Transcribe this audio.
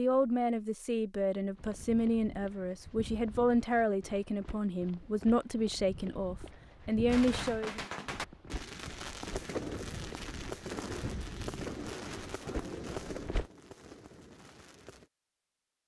The Old Man of the Sea burden of parsimony and avarice, which he had voluntarily taken upon him, was not to be shaken off, and the only show